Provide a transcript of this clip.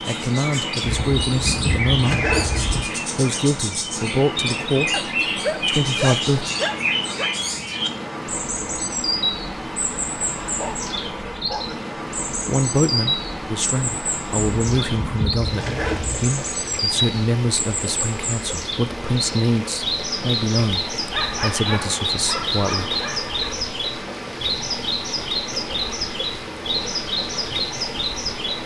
at command of his wilderness at the moment. Those guilty were brought to the court. 25 books. One boatman was stranded. I will remove him from the government. Him and certain members of the Spring Council. What the prince needs may be known, answered Metesouphis quietly.